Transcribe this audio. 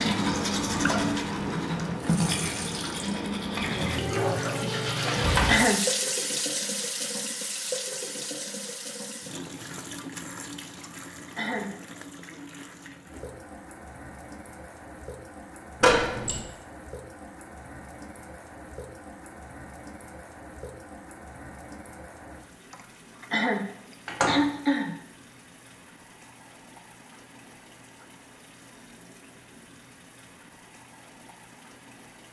(no speech)